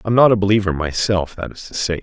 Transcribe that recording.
I'm not a believer myself, that is to say.